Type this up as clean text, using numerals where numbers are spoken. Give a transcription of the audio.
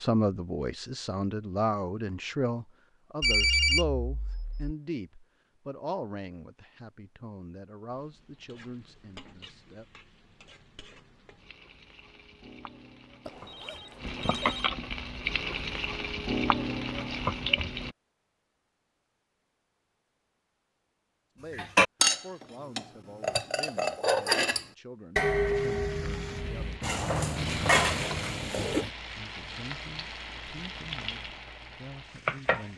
Some of the voices sounded loud and shrill, others low and deep, but all rang with a happy tone that aroused the children's interest. Four clowns have always been as children.